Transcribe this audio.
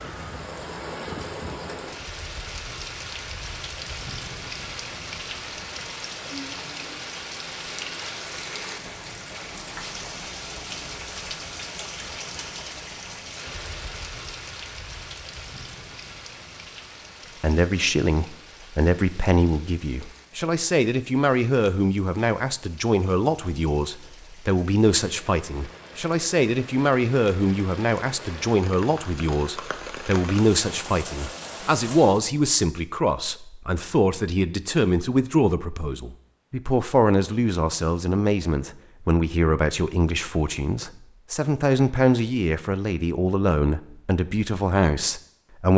And every shilling and every penny will give you. Shall I say that if you marry her whom you have now asked to join her lot with yours, there will be no such fighting? Shall I say that if you marry her whom you have now asked to join her lot with yours, there will be no such fighting? As it was, he was simply cross, and thought that he had determined to withdraw the proposal. We poor foreigners lose ourselves in amazement when we hear about your English fortunes. £7,000 a year for a lady all alone, and a beautiful house. And